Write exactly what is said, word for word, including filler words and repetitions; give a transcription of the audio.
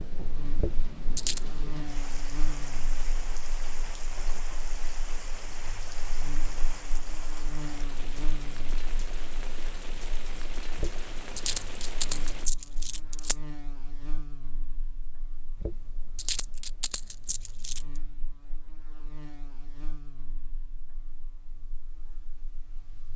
(no speech)